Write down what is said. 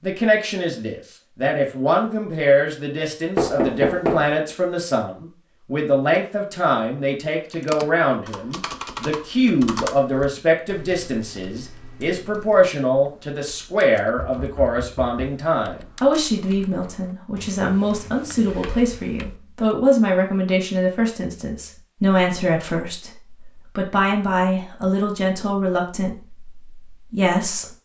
The connection is this, that if one compares the distance of the different planets from the Sun with the length of time they take to go round him, the cube of the respective distances is proportional to the square of the corresponding time. I wish you'd leave Milton, which is a most unsuitable place for you, though it was my recommendation in the first instance. No answer at first, but by and by a little gentle, reluctant, yes.